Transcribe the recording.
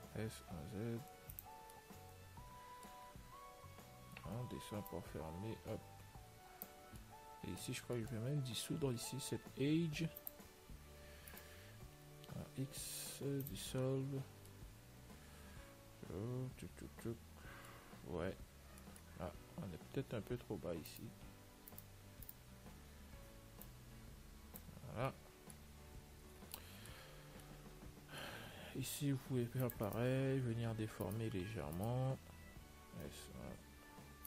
S1Z. On descend pour fermer. Hop. Et ici, je crois que je vais même dissoudre ici cette age. X dissolve. Ouais. Ah, on est peut-être un peu trop bas ici. Voilà. Ici, vous pouvez faire pareil, venir déformer légèrement.